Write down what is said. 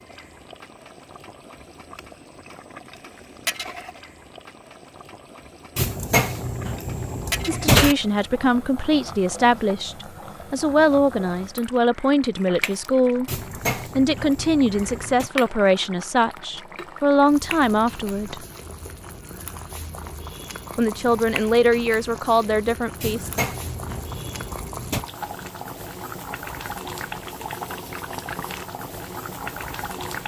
The institution had become completely established as a well-organised and well-appointed military school, and it continued in successful operation as such for a long time afterward. When the children in later years recalled their different feasts,